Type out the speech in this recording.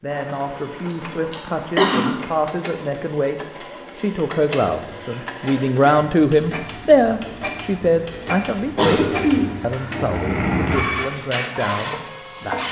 Then, after a few swift touches and passes at neck and waist, she took her gloves, and wheeling round to him, "There," she said, "I have been kicked and insulted, belittled and dragged down. That